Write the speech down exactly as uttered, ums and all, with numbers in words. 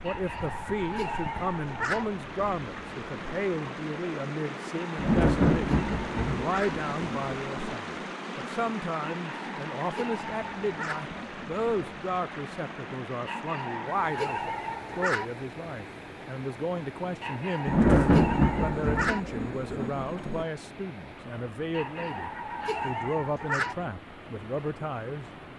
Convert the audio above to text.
What if the fee should come in woman's garments with a pale beauty amid sin and desolation, and lie down by your side? But sometimes, and oftenest at midnight, those dark receptacles are flung wide open. Story of his life, and was going to question him in turn when their attention was aroused by a student and a veiled lady who drove up in a trap with rubber tires